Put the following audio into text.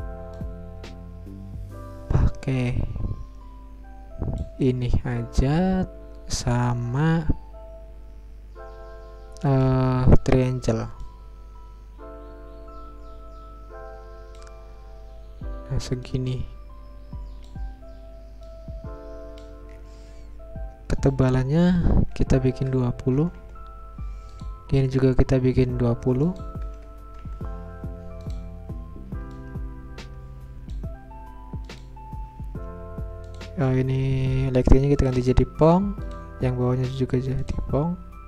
pakai ini aja sama triangle. Nah, segini ketebalannya kita bikin 20, ini juga kita bikin 20. Ini lightingnya kita ganti jadi pong, yang bawahnya juga jadi pong.